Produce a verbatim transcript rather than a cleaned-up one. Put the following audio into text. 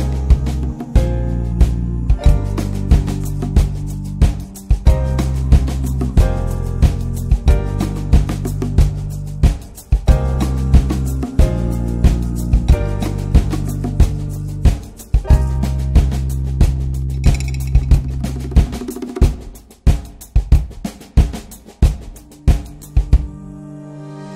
(no speech)